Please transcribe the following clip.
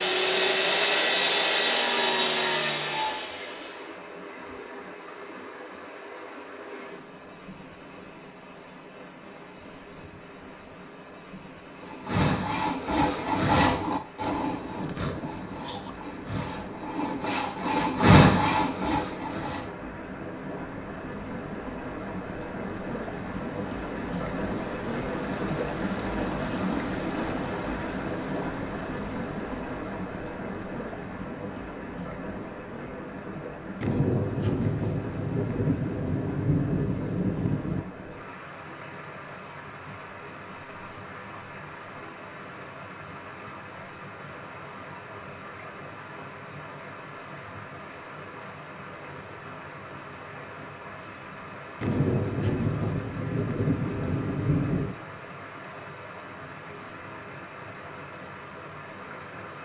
(no speech)